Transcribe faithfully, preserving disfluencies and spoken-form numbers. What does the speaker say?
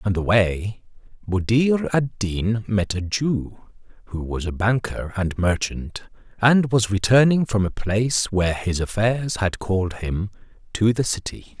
On the way, Buddir ad-Din met a Jew, who was a banker and merchant, and was returning from a place where his affairs had called him to the city.